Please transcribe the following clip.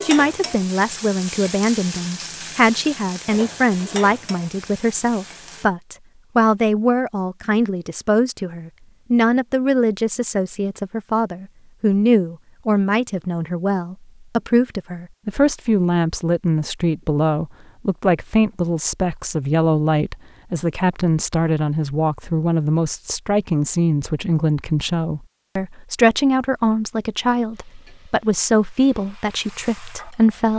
She might have been less willing to abandon them had she had any friends like-minded with herself, but, while they were all kindly disposed to her, none of the religious associates of her father, who knew, or might have known her well, approved of her. The first few lamps lit in the street below looked like faint little specks of yellow light as the captain started on his walk through one of the most striking scenes which England can show. Stretching out her arms like a child, but was so feeble that she tripped and fell.